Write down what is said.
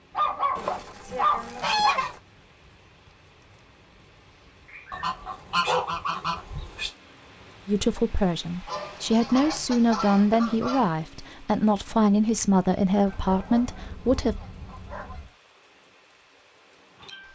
Sí, acá no nos gusta. Beautiful Persian. She had no sooner gone than he arrived, and not finding his mother in her apartment, would have